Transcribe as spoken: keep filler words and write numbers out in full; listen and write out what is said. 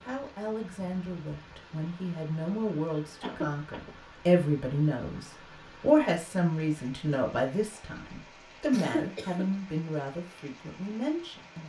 How Alexander looked when he had no more worlds to conquer, everybody knows, or has some reason to know by this time, the matter having been rather frequently mentioned.